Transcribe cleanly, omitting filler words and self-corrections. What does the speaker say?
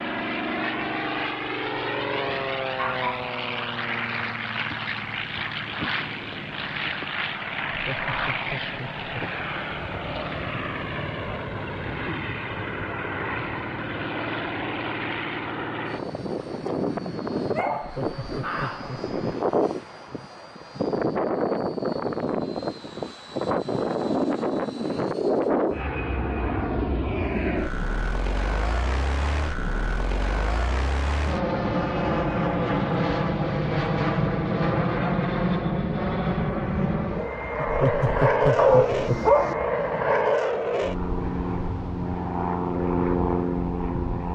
(no speech)